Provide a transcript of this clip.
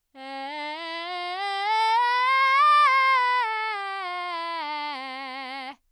(no speech)